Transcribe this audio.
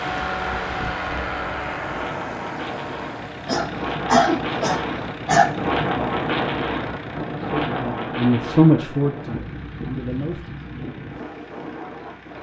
And with so much fork to it, under the most.